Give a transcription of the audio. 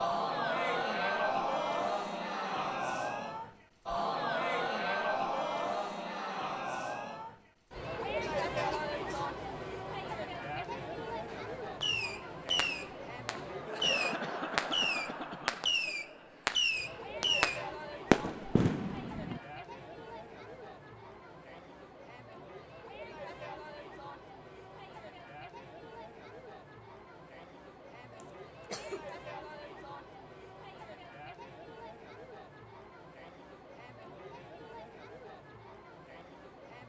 (no speech)